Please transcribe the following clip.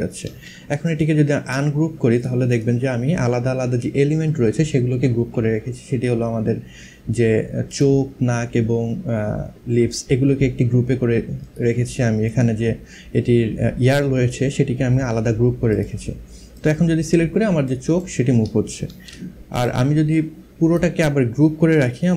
যাচ্ছে। এখন এটিকে যদি আনগ্রুপ করি তাহলে দেখবেন যে আমি আলাদা আলাদা যে এলিমেন্ট রয়েছে সেগুলোকে গ্রুপ করে রেখেছি। সেটি হলো আমাদের যে চোখ, নাক এবং লিপস, এগুলোকে একটি গ্রুপে করে রেখেছি আমি। এখানে যে এটির ইয়ার রয়েছে সেটিকে আমি আলাদা গ্রুপ করে রেখেছি। তো এখন যদি সিলেক্ট করি আমার যে চোখ সেটি মুভ হচ্ছে। আর আমি যদি পুরোটাকে আবার গ্রুপ করে রাখি